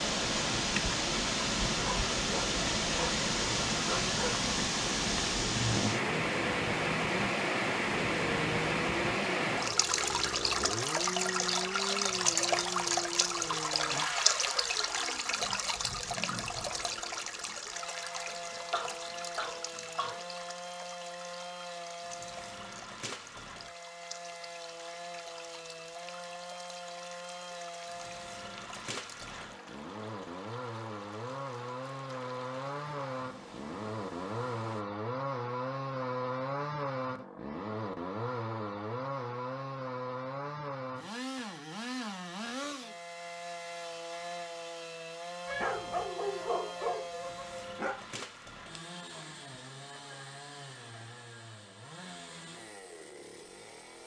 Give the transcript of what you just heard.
(no speech)